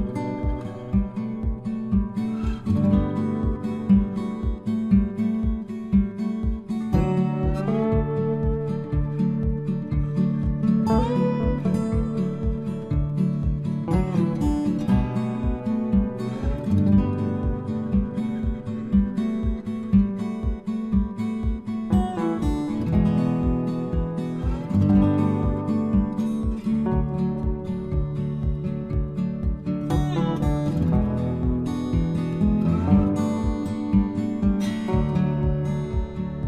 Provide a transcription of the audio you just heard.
(no speech)